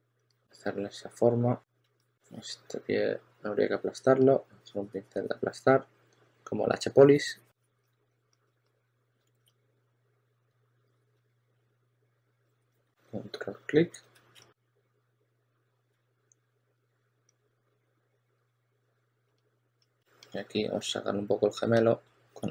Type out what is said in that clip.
hacerlo de esa forma. Esto que habría que aplastarlo, hacer un pincel de aplastar, como la H-Polish. Control clic. Y aquí vamos a sacar un poco el gemelo.